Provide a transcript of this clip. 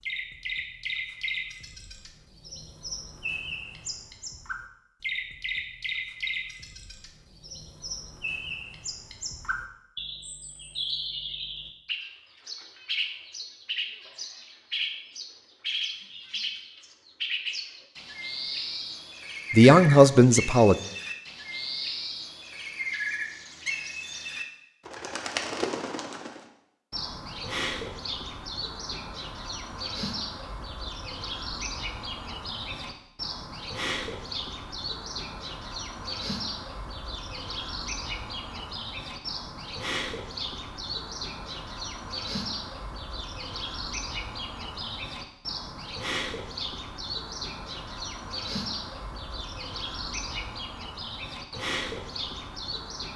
The young husband's apology.